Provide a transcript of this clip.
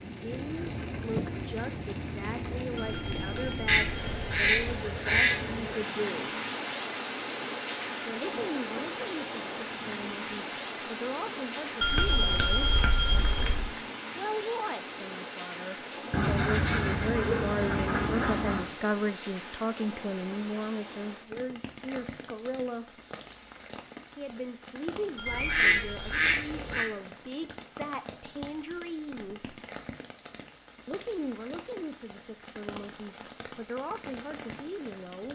didn't look just exactly like the other bags, but it was the best we could do. Yeah, they can move anything with these circus animals, but they're awfully hard to feed, Lulu. Well, what? Said my father, as if he was very sorry when he looked up and discovered he was talking to an enormous and very fierce gorilla. He had been sleeping right under a tree full of big, fat tangerines. We're looking, said the 6 little monkeys, but they're awfully hard to feed, you know.